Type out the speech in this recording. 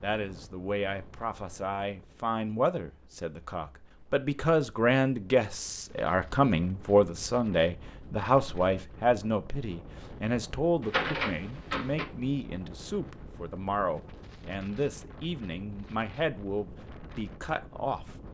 "That is the way I prophesy fine weather," said the cock. "But because grand guests are coming for the Sunday, the housewife has no pity, and has told the cookmaid to make me into soup for the morrow, and this evening my head will be cut off